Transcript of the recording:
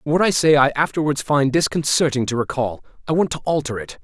What I say I afterwards find disconcerting to recall. I want to alter it.